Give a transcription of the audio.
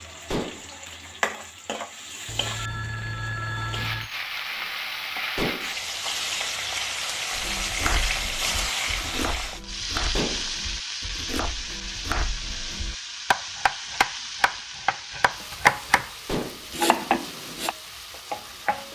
(no speech)